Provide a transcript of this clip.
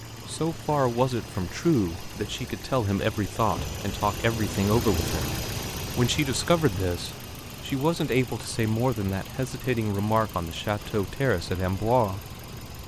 So far was it from true that she could tell him every thought and talk everything over with him. When she discovered this, she wasn't able to say more than that hesitating remark on the chateau terrace at Amboise.